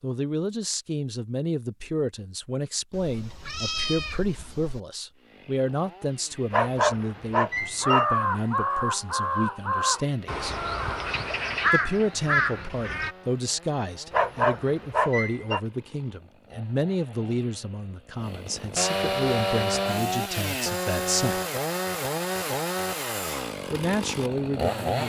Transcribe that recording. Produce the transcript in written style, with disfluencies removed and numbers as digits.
though the religious schemes of many of the Puritans, when explained, appear pretty frivolous. We are not thence to imagine that they were pursued by none but persons of weak understandings. The Puritanical party, though disguised, had a great authority over the kingdom, and many of the leaders among the Commons had secretly embraced the rigid tenets of that sect. But naturally regarding